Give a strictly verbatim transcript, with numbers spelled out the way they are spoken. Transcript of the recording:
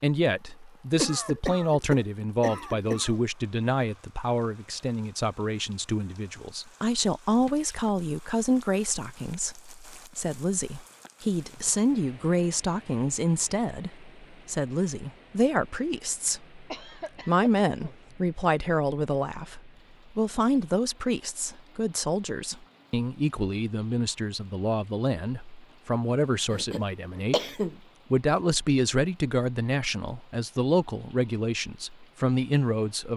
And yet, this is the plain alternative involved by those who wish to deny it the power of extending its operations to individuals. I shall always call you Cousin Greystockings, said Lizzie. He'd send you Greystockings instead, said Lizzie. They are priests. My men, replied Harold with a laugh, will find those priests good soldiers. Being equally the ministers of the law of the land, from whatever source it might emanate, would doubtless be as ready to guard the national as the local regulations from the inroads of